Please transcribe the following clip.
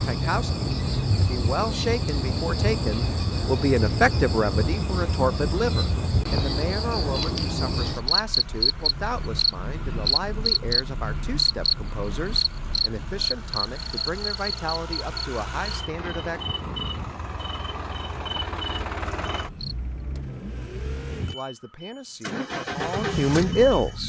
Tchaikovsky, to be well shaken before taken, will be an effective remedy for a torpid liver, and the man or woman who suffers from lassitude will doubtless find in the lively airs of our two-step composers an efficient tonic to bring their vitality up to a high standard of activity. Lies the panacea for all human ills.